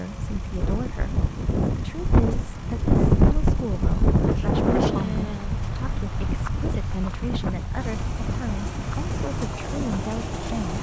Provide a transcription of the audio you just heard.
Cynthia adored her. But the truth is that this little schoolgirl, a freshman in Palmer, Yeah. talked with exquisite penetration and uttered, at times, all sorts of true and delicate things.